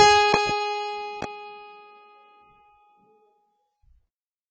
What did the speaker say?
(no speech)